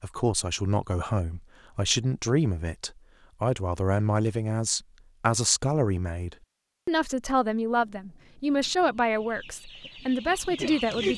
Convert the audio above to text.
Of course I shall not go home. I shouldn't dream of it. I'd rather earn my living as a scullery maid. Enough to tell them you love them. You must show it by your works, and the best way to do that would be